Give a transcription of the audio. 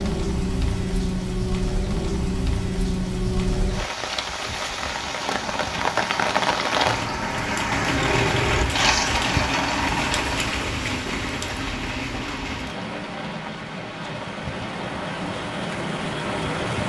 (no speech)